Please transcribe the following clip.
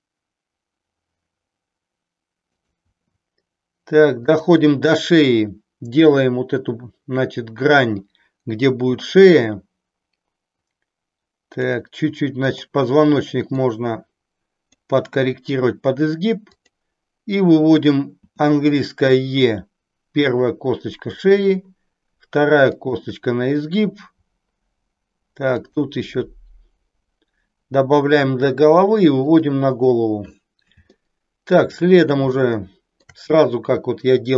Так, доходим до шеи. Делаем вот эту, значит, грань, где будет шея. Так, чуть-чуть, значит, позвоночник можно подкорректировать под изгиб. И выводим английское Е. Первая косточка шеи. Вторая косточка на изгиб. Так, тут еще добавляем до головы и выводим на голову. Так, следом уже сразу, как вот я делаю.